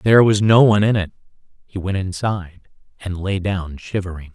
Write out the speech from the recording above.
There was no one in it. He went inside and lay down shivering.